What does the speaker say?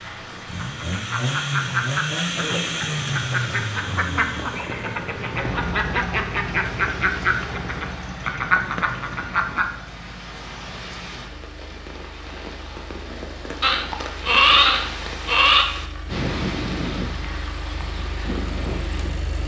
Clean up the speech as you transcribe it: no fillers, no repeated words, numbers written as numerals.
(no speech)